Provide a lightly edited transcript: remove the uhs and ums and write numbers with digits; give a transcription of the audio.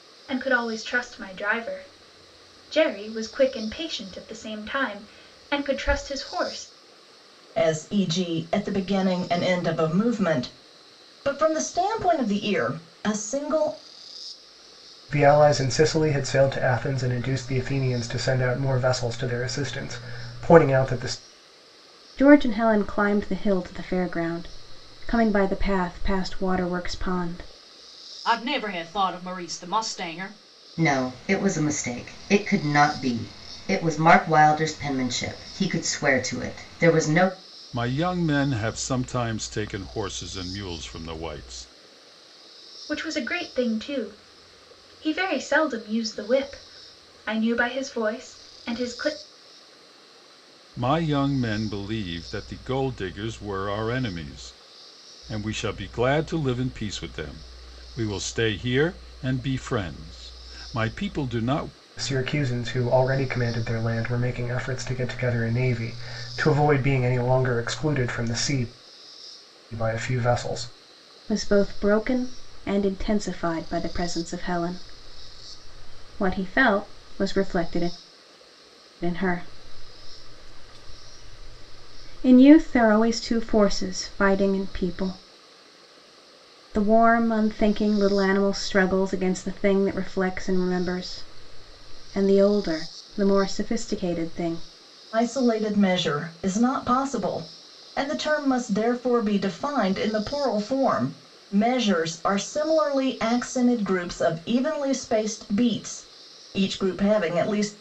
and could always trust my driver. Jerry was quick and patient at the same time, and could trust his horse, as e.g. at the beginning and end of a movement. But from the standpoint of the ear, The allies in Sicily had sailed to Athens and induced the Athenians to send out more vessels to their assistance, pointing out that George and Helen climbed the hill to the fairground, coming by the path past Waterworks Pond. I'd never have thought of Maurice the Mustanger. No, it was a mistake. It could not be. It was Mark Wilder's penmanship. He could swear to it. There was no... My young men have sometimes taken horses and mules from the whites. Which was a great thing, too. He very seldom used the whip. I knew by his voice and his click. My young men believe that the gold diggers were our enemies, and we shall be glad to live in peace with them. We will stay here and be friends. My people do not... Syracusans, who already commanded their land, were making efforts to get together a navy, to avoid being any longer excluded from the sea by a few vessels. Was both broken and intensified by the presence of Helen. What he felt was reflected in her. In youth there are always two forces fighting in people. The warm, unthinking little animal struggles against the thing that reflects and remembers, and the older, the more sophisticated thing. Isolated measure is not possible, and the term must therefore be defined in the plural form. Measures are similarly accented groups of evenly spaced beats, each group having at least